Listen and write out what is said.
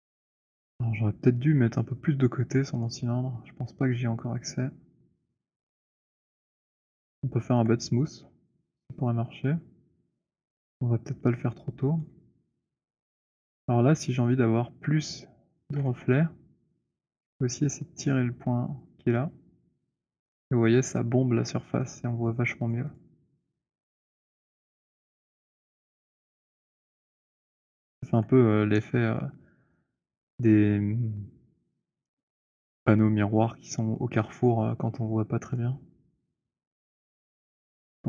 Alors j'aurais peut-être dû mettre un peu plus de côté sur mon cylindre, je pense pas que j'y ai encore accès. On peut faire un bed smooth, ça pourrait marcher. On va peut-être pas le faire trop tôt. Alors là, si j'ai envie d'avoir plus de reflets, je peux aussi essayer de tirer le point qui est là. Et vous voyez, ça bombe la surface et on voit vachement mieux. Ça fait un peu l'effet des panneaux miroirs qui sont au carrefour quand on voit pas très bien.